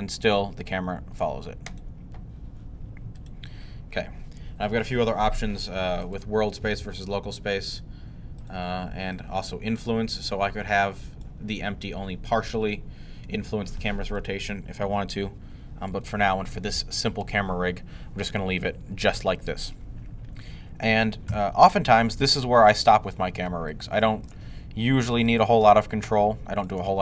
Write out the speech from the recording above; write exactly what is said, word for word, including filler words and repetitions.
and still the camera follows it. Okay, I've got a few other options uh, with world space versus local space, uh, and also influence. So I could have the empty only partially influence the camera's rotation if I wanted to, um, but for now and for this simple camera rig, I'm just going to leave it just like this. And uh, oftentimes this is where I stop with my camera rigs. I don't usually need a whole lot of control. I don't do a whole lot